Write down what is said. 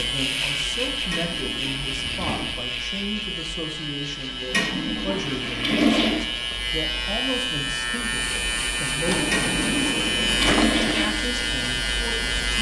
and so connected in his thought by chains of association with pleasure games that almost instinctively has made it the fastest and important